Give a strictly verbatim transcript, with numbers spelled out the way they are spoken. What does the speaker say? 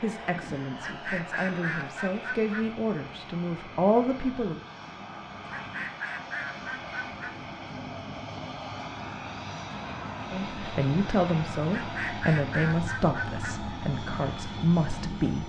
His Excellency Prince Andrew himself gave me orders to move all the people. And you tell them so, and that they must stop this, and carts must be